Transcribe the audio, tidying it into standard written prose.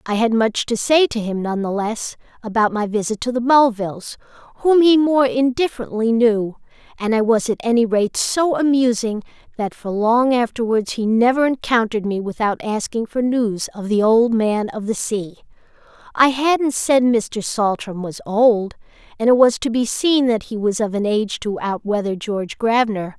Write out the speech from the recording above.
I had much to say to him nonetheless about my visit to the Mulvilles, whom he more indifferently knew, and I was at any rate so amusing that for long afterwards he never encountered me without asking for news of the old man of the sea. I hadn't said Mr. Saltram was old, and it was to be seen that he was of an age to outweather George Gravener.